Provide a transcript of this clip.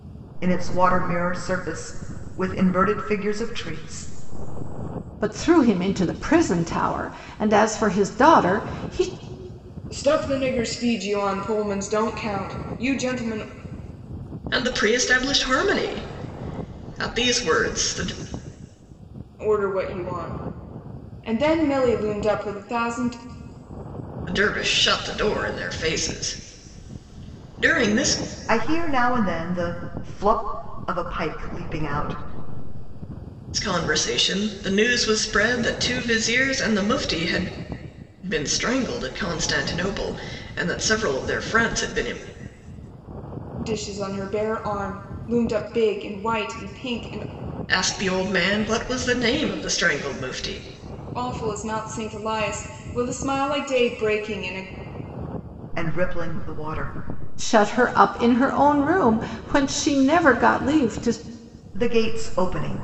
in its water mirror surface with inverted figures of trees. But threw him into the prison tower, and as for his daughter, he... Stuff the niggers feed you on Pullmans don't count. You gentlemen... And the pre-established harmony. At these words, the... Order what you want. And then Millie loomed up with 1,000... The dervish shut the door in their faces. During this... I hear now and then the flop of a pike leaping out. This conversation, the news was spread that 2 viziers and the mufti had been strangled at Constantinople, and that several of their friends had been Dishes on her bare arm loomed up big and white and pink and... Asked the old man what was the name of the strangled mufti. Awful as Mount St. Elias, with a smile like day breaking in a... And rippling with the water. Shut her up in her own room, whence she never got leave to... The gates opening.